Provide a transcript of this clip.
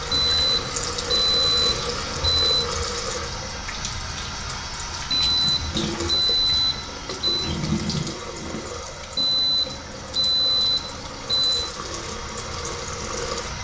(no speech)